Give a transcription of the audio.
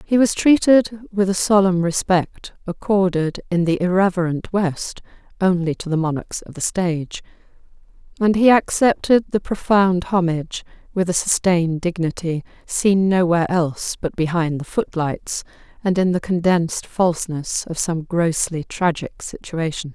He was treated with a solemn respect accorded in the irreverent West only to the monarchs of the stage, and he accepted the profound homage with a sustained dignity seen nowhere else but behind the footlights and in the condensed falseness of some grossly tragic situation.